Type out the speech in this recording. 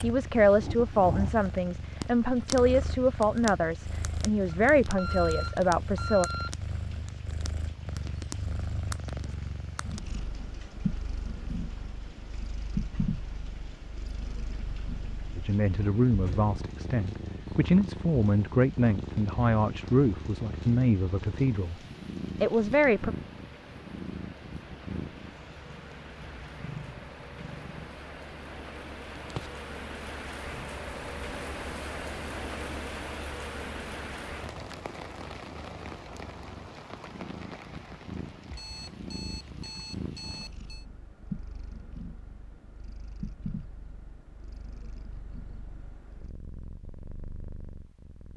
He was careless to a fault in some things, and punctilious to a fault in others, and he was very punctilious about Priscilla. And entered a room of vast extent, which in its form and great length and high arched roof was like the nave of a cathedral. It was very